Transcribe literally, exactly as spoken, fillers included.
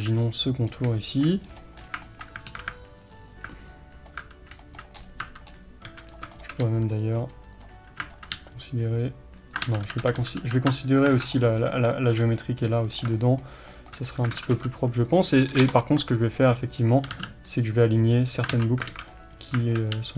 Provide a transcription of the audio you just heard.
Imaginons ce contour ici. Je pourrais même d'ailleurs considérer... Non, je vais, pas consi... je vais considérer aussi la, la, la, la géométrie qui est là aussi dedans. Ça sera un petit peu plus propre, je pense. Et, et par contre, ce que je vais faire, effectivement, c'est que je vais aligner certaines boucles qui euh, sont